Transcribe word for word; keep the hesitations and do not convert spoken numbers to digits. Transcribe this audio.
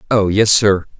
Oh yes, sir.